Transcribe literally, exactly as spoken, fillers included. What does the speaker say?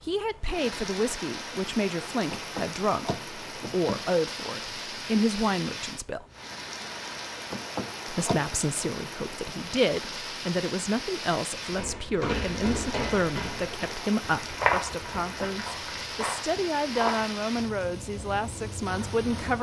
He had paid for the whiskey which Major Flink had drunk, or owed for it, in his wine merchant's bill. Miss Mapp sincerely hoped that he did, and that it was nothing else less pure and innocent learning that kept him up. Burst of confidence. The study I've done on Roman roads these last six months wouldn't cover